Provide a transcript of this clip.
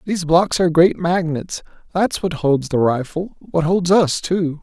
These blocks are great magnets. That's what holds the rifle, what holds us, too.